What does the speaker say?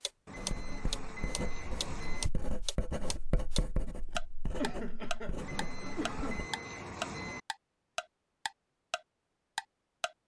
(no speech)